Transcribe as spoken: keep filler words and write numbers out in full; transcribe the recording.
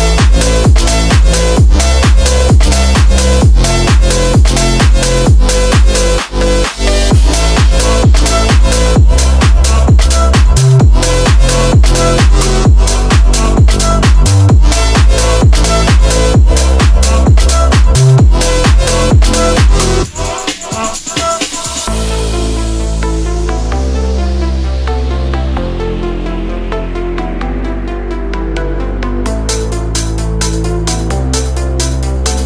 (no speech)